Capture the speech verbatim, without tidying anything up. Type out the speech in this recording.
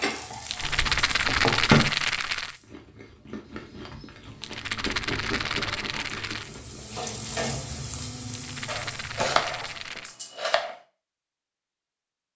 (no speech)